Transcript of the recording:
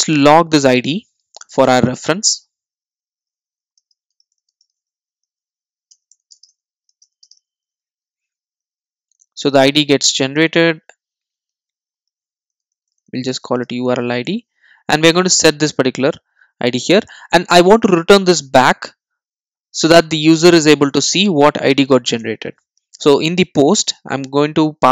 just log this ID for our reference. So the ID gets generated. We'll just call it URL ID, and we're going to set this particular ID here, and I want to return this back so that the user is able to see what ID got generated. So in the post, I'm going to pass